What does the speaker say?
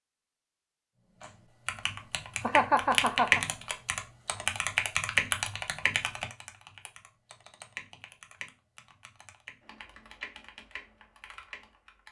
(no speech)